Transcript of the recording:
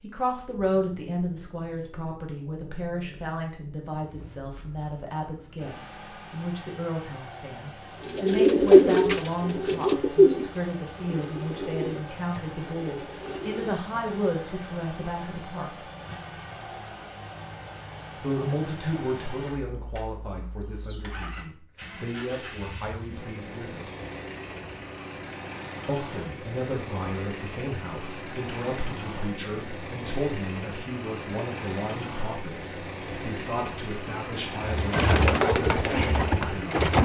He crossed the road at the end of the squire's property, where the parish of Allington divides itself from that of Abbot's Guest, in which the earl's house stands, and made his way back along the copse which skirted the field in which they had encountered the bull, into the high woods which were at the back of the park. Though the multitude were totally unqualified for this undertaking, they yet were highly pleased with it. Elston, another friar of the same house, interrupted the preacher and told him that he was one of the lying prophets, who sought to establish Ireland as a possession of England.